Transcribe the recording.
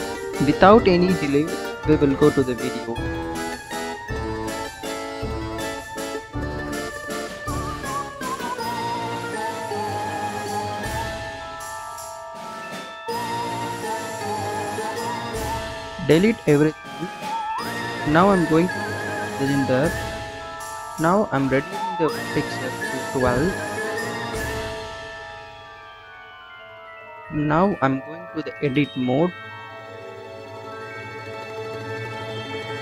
Without any delay, we will go to the video. Delete everything. Now I'm going to Blender. Now I'm reducing the pixel to 12. Now I'm going to the edit mode.